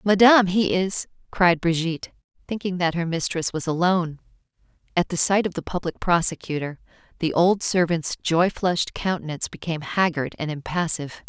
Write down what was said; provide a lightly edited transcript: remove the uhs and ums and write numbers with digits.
"Madame, he is!" cried Brigitte, thinking that her mistress was alone. At the sight of the public prosecutor, the old servant's joy-flushed countenance became haggard and impassive.